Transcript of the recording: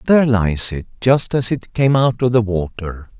There lies it, just as it came out of the water.